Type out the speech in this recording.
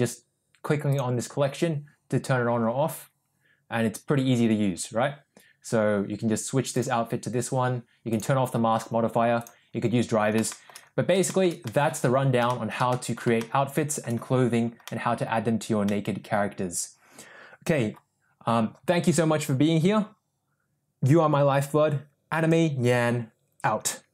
Just clicking on this collection to turn it on or off, and it's pretty easy to use, right? So you can just switch this outfit to this one. You can turn off the mask modifier. You could use drivers. But basically, that's the rundown on how to create outfits and clothing and how to add them to your naked characters. Okay, thank you so much for being here. You are my lifeblood. Anime Nyan out.